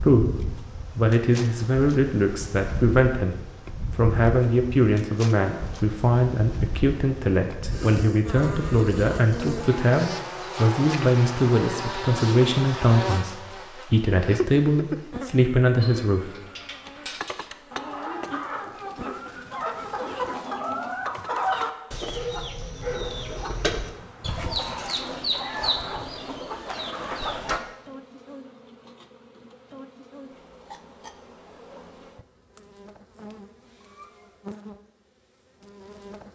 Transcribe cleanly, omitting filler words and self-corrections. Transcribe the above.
True, but it is his very looks that prevent him from having the appearance of a man of refined and acute intellect. When he returned to Florida and took the tab, was used by Mr. Willis with consideration and countenance, eating at his table, sleeping under his roof.